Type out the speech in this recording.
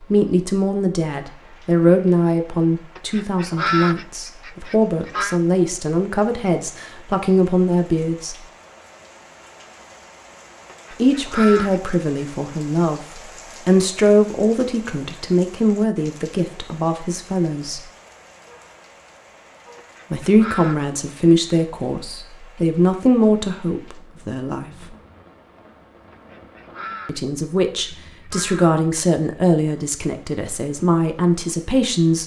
Meetly to mourn the dead, they rode nigh upon 2,000 knights, with hauberks unlaced and uncovered heads plucking upon their beards. Each prayed her privily for her love, and strove all that he could to make him worthy of the gift above his fellows. My 3 comrades have finished their course. They have nothing more to hope of their life. Of which, disregarding certain earlier disconnected essays, my anticipations